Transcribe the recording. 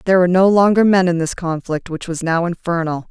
There were no longer men in this conflict, which was now infernal.